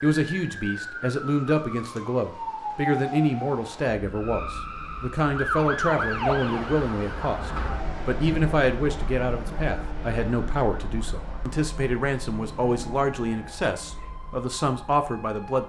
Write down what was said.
It was a huge beast as it loomed up against the glow, bigger than any mortal stag ever was, the kind of fellow traveler no one would willingly have crossed. But even if I had wished to get out of its path, I had no power to do so. Anticipated ransom was always largely in excess of the sums offered by the blood